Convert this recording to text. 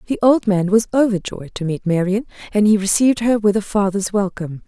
The old man was overjoyed to meet Marian, and he received her with a father's welcome.